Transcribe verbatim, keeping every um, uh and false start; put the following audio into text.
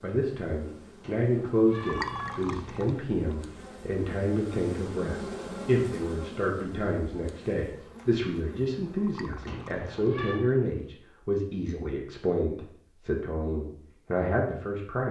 By this time, night had closed in. It was ten p m and time to think of rest, if they were to start for times next day. This religious enthusiasm at so tender an age was easily explained, said Pauline, and I had the first prize.